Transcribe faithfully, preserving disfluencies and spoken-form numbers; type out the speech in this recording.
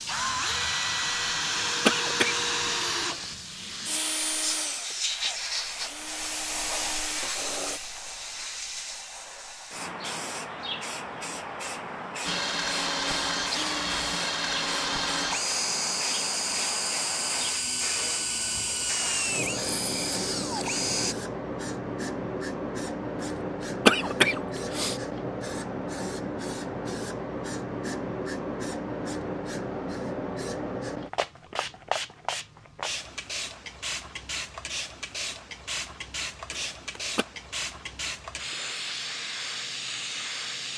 (no speech)